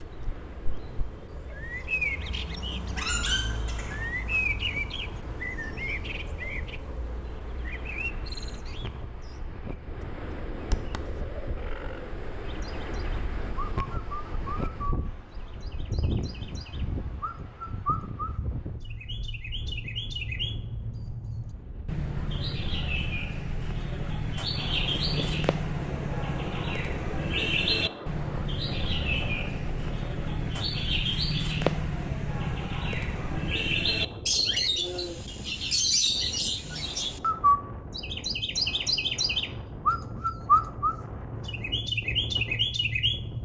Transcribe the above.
(no speech)